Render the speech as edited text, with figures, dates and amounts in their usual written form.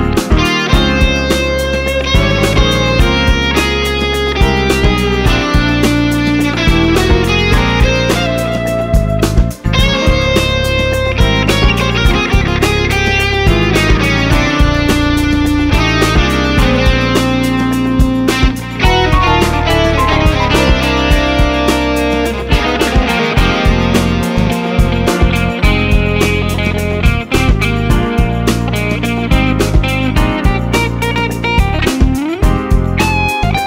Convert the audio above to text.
(no speech)